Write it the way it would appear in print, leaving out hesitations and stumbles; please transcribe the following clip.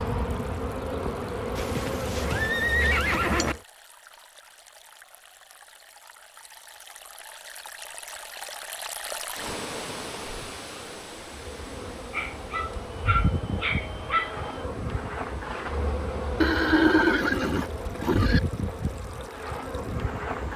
(no speech)